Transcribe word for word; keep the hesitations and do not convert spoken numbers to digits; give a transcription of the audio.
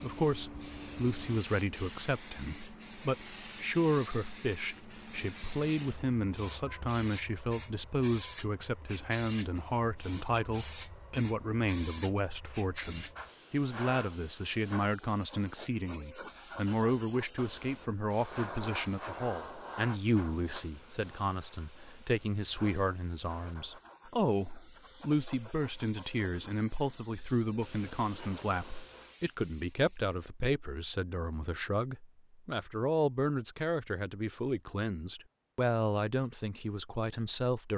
Of course, Lucy was ready to accept him, but, sure of her fish, she played with him until such time as she felt disposed to accept his hand and heart and title and what remained of the West fortune. He was glad of this, as she admired Conniston exceedingly, and moreover wished to escape from her awkward position at the Hall. "And you, Lucy," said Conniston, taking his sweetheart in his arms. "Oh!" Lucy burst into tears, and impulsively threw the book into Conniston's lap. "It couldn't be kept out of the papers," said Durham with a shrug. "After all, Bernard's character had to be fully cleansed." "Well, I don't think he was quite himself, Durham.